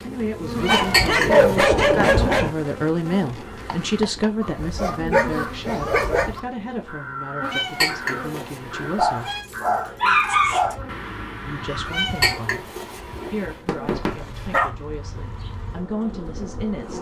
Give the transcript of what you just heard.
Anyway, it was over the early mail, and she discovered that Mrs. Van Berg-Schap had got ahead of her in the matter of President Stephen Yukimichi Wilson. And just one thing, Bob. Here, her eyes began to twinkle joyously. I'm going to Mrs. Innes